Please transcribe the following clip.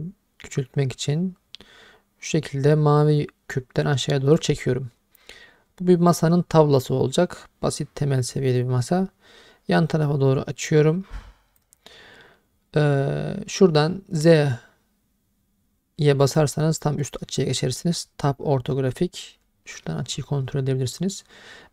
küçültmek için şu şekilde mavi küpten aşağıya doğru çekiyorum. Bu bir masanın tablası olacak. Basit temel seviyede bir masa. Yan tarafa doğru açıyorum. Şuradan Z'ye basarsanız tam üst açıya geçersiniz. Tab ortografik. Şuradan açıyı kontrol edebilirsiniz.